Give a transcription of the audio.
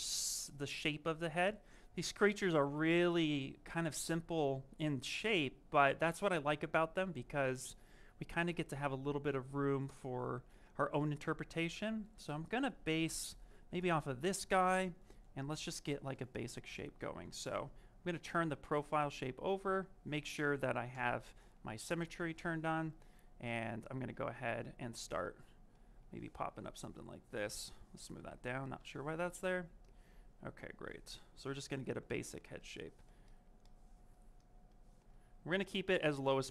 the shape of the head. These creatures are really kind of simple in shape, but that's what I like about them, because we kind of get to have a little bit of room for our own interpretation. So I'm going to base maybe off of this guy, and let's just get like a basic shape going. So I'm going to turn the profile shape over, make sure that I have my symmetry turned on, and I'm going to go ahead and start maybe popping up something like this. Let's move that down. Not sure why that's there. Okay, great. So we're just going to get a basic head shape. We're going to keep it as low as